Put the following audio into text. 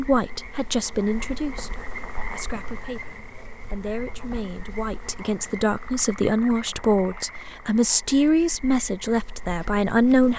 White had just been introduced. A scrap of paper, and there it remained, white against the darkness of the unwashed boards, a mysterious message left there by an unknown